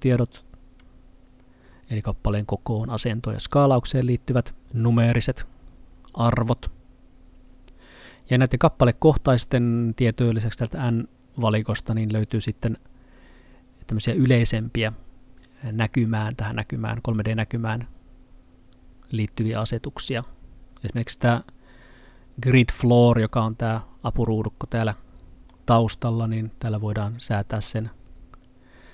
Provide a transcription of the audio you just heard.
tiedot, eli kappaleen kokoon, asentoon ja skaalaukseen liittyvät numeeriset arvot. Ja näiden kappalekohtaisten tietojen lisäksi tältä N-valikosta niin löytyy sitten tämmöisiä yleisempiä tähän 3D-näkymään liittyviä asetuksia. Esimerkiksi tämä Grid Floor, joka on tämä apuruudukko täällä taustalla, niin täällä voidaan säätää sen